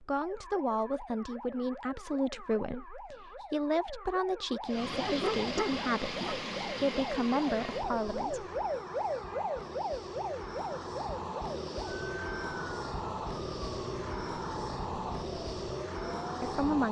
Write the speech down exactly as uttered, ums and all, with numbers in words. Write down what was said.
Going to the wall with Thundy would mean absolute ruin. He lived but on the cheekiness of his gait and habit. He had become member of Parliament. From among